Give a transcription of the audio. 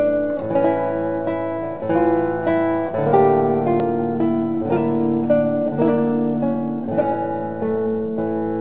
(no speech)